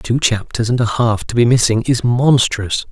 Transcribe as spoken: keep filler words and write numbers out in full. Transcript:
Two chapters and a half to be missing is monstrous.